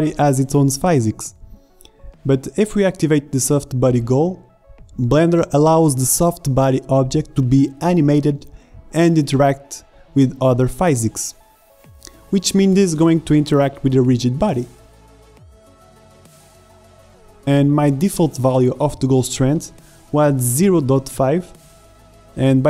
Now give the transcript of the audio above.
has its own physics. But if we activate the soft body goal, Blender allows the soft body object to be animated and interact with other physics, which means it's going to interact with a rigid body. And my default value of the goal strength was 0.5, and by